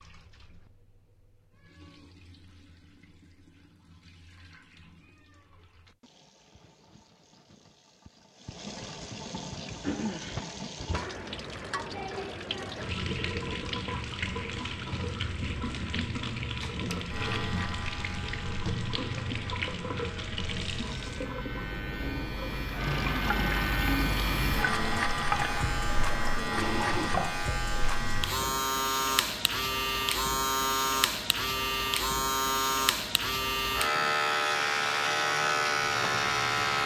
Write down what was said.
(no speech)